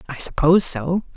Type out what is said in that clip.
I suppose so.